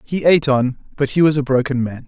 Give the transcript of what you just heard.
He ate on, but he was a broken man.